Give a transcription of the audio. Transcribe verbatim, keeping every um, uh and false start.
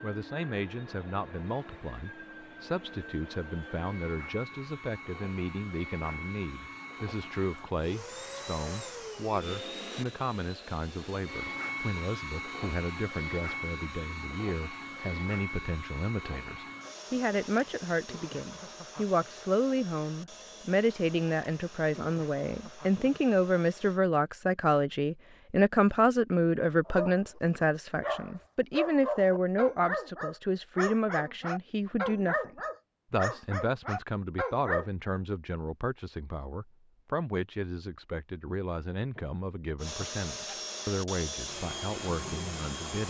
Where the same agents have not been multiplied, substitutes have been found that are just as effective in meeting the economic need. This is true of clay, stone, water, and the commonest kinds of labor. Queen Elizabeth, who had a different dress for every day of the year, has many potential imitators. He had it much at heart to begin. He walked slowly home, meditating that enterprise on the way, and thinking over Mister Verloc's psychology in a composite mood of repugnance and satisfaction. But even if there were no obstacles to his freedom of action, he would do nothing. Thus, investments come to be thought of in terms of general purchasing power, from which it is expected to realize an income of a given percentage for their wages by outworking and underbidding.